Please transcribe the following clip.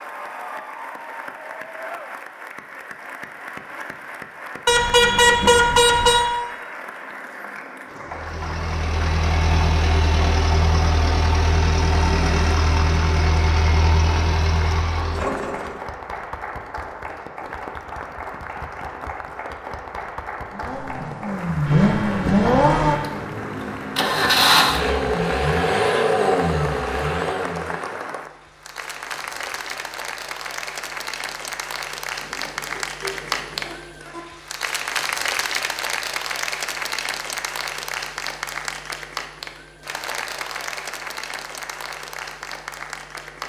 (no speech)